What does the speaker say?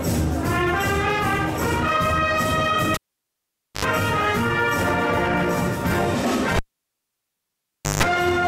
(no speech)